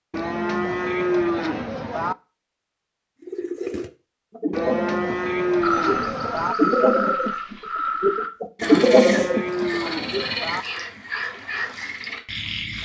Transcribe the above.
(no speech)